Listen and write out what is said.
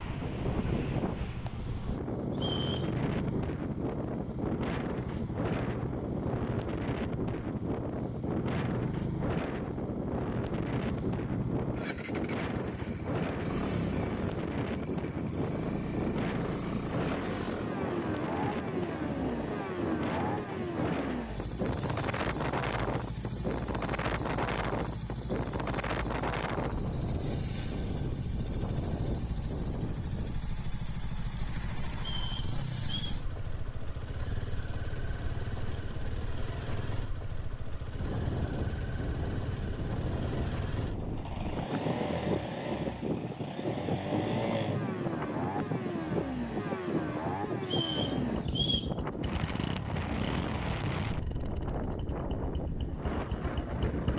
(no speech)